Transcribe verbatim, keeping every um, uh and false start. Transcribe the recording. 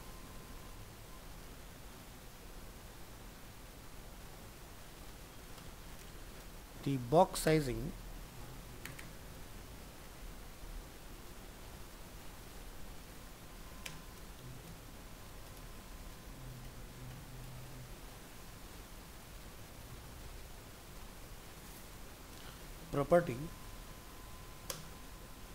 The box sizing property